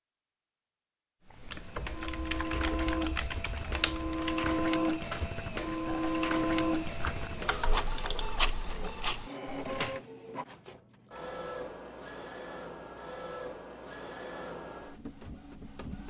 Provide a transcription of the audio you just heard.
(no speech)